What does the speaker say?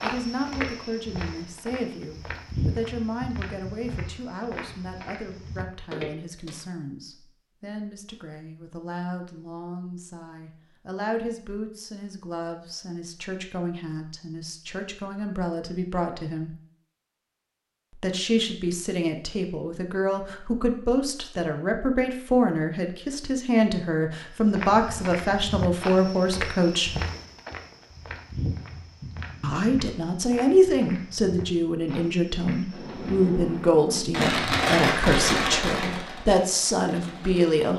It is not what the clergyman may say of you, but that your mind will get away for 2 hours from that other reptile and his concerns. Then Mr. Gray, with a loud, long sigh, allowed his boots and his gloves and his church-going hat and his church-going umbrella to be brought to him. That she should be sitting at table with a girl who could boast that a reprobate foreigner had kissed his hand to her from the box of a fashionable 4-horse coach. "I did not say anything," said the Jew in an injured tone. "Reuben Goldstein, that accursed churl, that son of Belial,